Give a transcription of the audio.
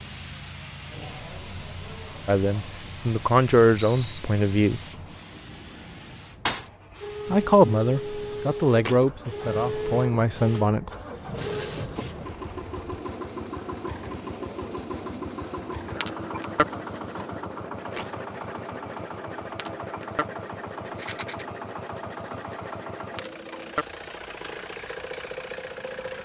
Then, from the Conjurer's own point of view. I called Mother, got the leg ropes, and set off pulling my sunbonnet close.